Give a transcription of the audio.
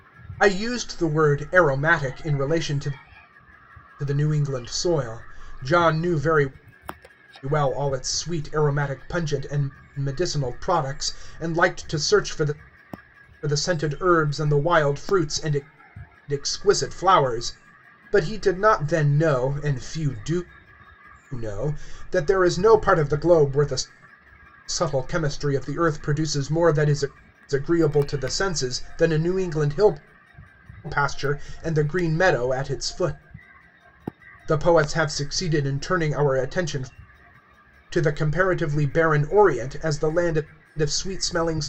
I used the word aromatic in relation to the New England soil. John knew very well all its sweet, aromatic, pungent, and medicinal products, and liked to search for the scented herbs and the wild fruits and exquisite flowers. But he did not then know, and few do know, that there is no part of the globe where the subtle chemistry of the earth produces more that is agreeable to the senses than a New England hill pasture and the green meadow at its foot. The poets have succeeded in turning our attention to the comparatively barren Orient as the land of sweet-smelling